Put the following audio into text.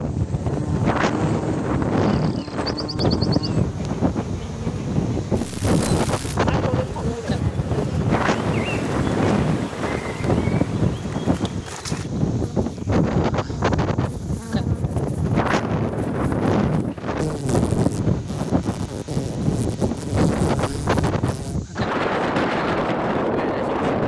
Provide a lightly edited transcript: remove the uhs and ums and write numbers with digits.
(no speech)